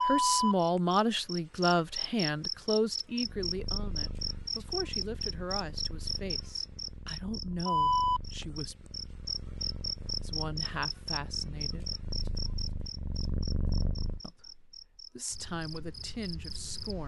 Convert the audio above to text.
Her small, modestly gloved hand closed eagerly on it before she lifted her eyes to his face. "I don't know," she whispered, as one half fascinated. This time with a tinge of scorn.